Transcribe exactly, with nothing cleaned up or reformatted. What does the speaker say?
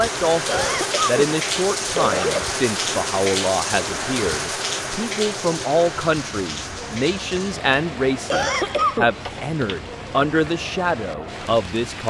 Reflect also that in the short time since Baha'u'llah has appeared, people from all countries, nations, and races have entered under the shadow of this